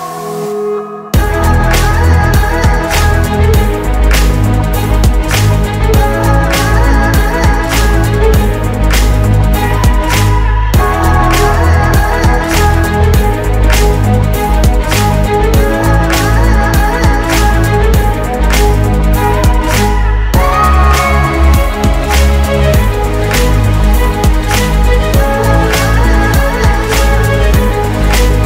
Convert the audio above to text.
(no speech)